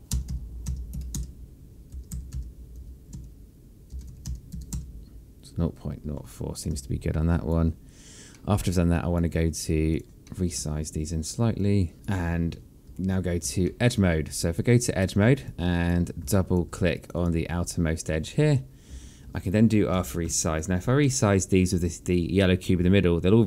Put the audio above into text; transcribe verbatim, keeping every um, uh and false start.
zero point zero four seems to be good on that one. After I've done that, I want to go to resize these in slightly and now go to edge mode. So if I go to edge mode and double click on the outermost edge here, I can then do R for resize. Now if I resize these with this, the yellow cube in the middle, they'll all